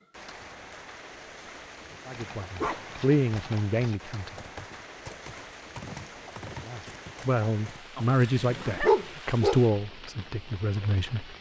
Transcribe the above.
Baggage wagon, fleeing us and ungainly canter. Well, marriage is like death. It comes to all, said Dick with resignation.